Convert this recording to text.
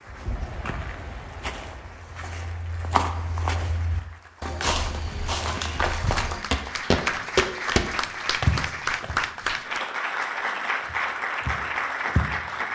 (no speech)